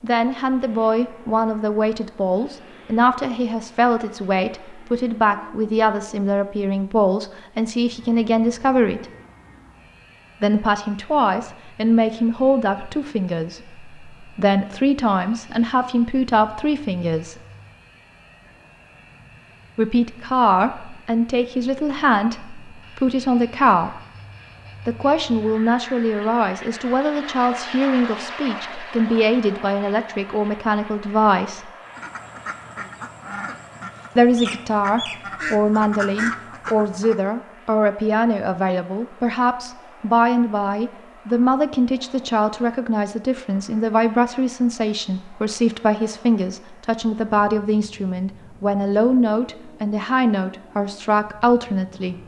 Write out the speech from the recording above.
Then hand the boy one of the weighted balls, and after he has felt its weight, put it back with the other similar appearing balls and see if he can again discover it. Then pat him twice and make him hold up 2 fingers. Then 3 times and have him put up 3 fingers. Repeat car and take his little hand, put it on the car. The question will naturally arise as to whether the child's hearing of speech can be aided by an electric or mechanical device. There is a guitar, or mandolin, or zither, or a piano available. Perhaps, by and by, the mother can teach the child to recognize the difference in the vibratory sensation perceived by his fingers touching the body of the instrument when a low note and a high note are struck alternately.